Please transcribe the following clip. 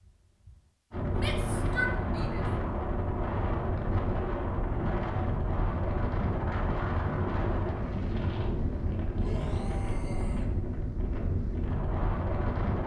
(no speech)